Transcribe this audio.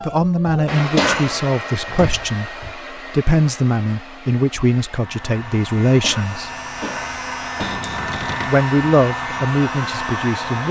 But on the manner in which we solve this question depends the manner in which we must cogitate these relations. When we love, a movement is produced in